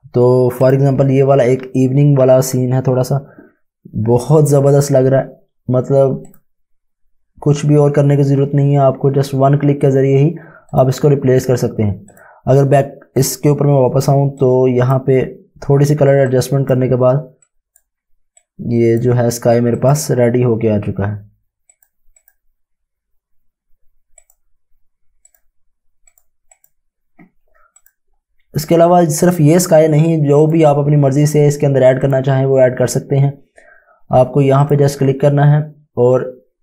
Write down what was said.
तो for example ये वाला एक इवनिंग वाला सीन है, थोड़ा सा बहुत ज़बरदस्त लग रहा है। मतलब कुछ भी और करने की ज़रूरत नहीं है आपको, जस्ट 1 क्लिक के ज़रिए ही आप इसको रिप्लेस कर सकते हैं। अगर बैक इसके ऊपर मैं वापस आऊँ तो यहाँ पे थोड़ी सी कलर एडजस्टमेंट करने के बाद ये जो है स्काई मेरे पास रेडी होके आ चुका है। इसके अलावा सिर्फ ये स्काई नहीं, जो भी आप अपनी मर्ज़ी से इसके अंदर ऐड करना चाहें वो ऐड कर सकते हैं। आपको यहाँ पे जस्ट क्लिक करना है और